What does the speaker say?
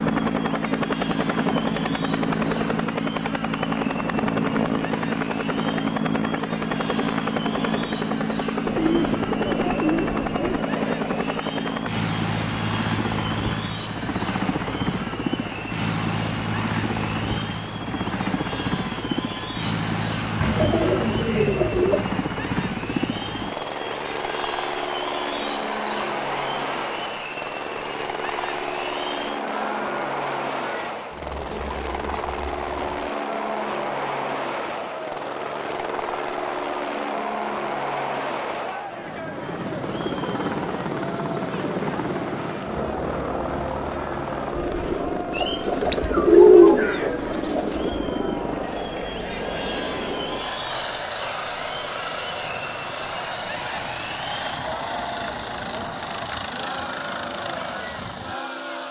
(no speech)